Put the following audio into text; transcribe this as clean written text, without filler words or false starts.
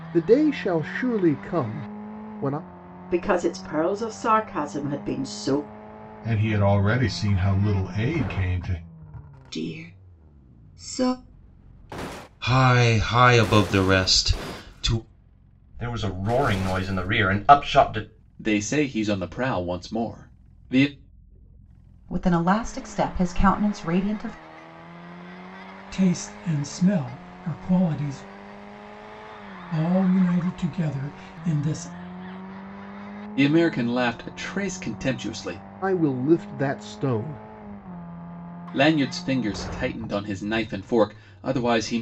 The day shall surely come when I... Because its pearls of sarcasm had been so... And he had already seen how little aid came to... Dear. So... High, high above the rest. There was a roaring noise in the rear, and up shot the... They say he's on the prowl once more. With an elastic step, his countenance radiant of... Taste and smell are qualities all united together in this. The American laughed a trace contemptuously. I will lift that stone. Lanyard's fingers tightened on his knife and fork, otherwise he